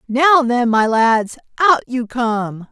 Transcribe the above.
Now then, my lads, out you come!